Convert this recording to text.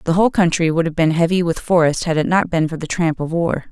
The whole country would have been heavy with forest had it not been for the tramp of war.